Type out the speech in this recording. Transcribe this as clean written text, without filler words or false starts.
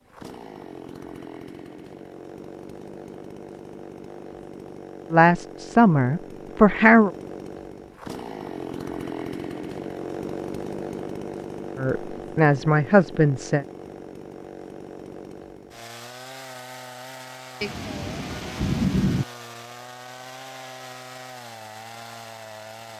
Last summer, for Harold, as my husband said,